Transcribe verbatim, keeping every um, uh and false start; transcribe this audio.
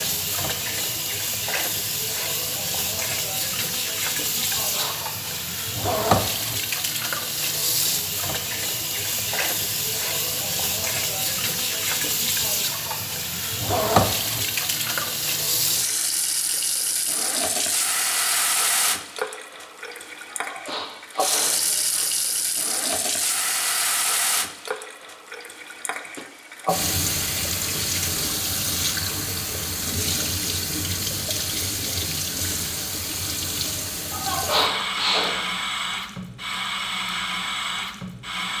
(no speech)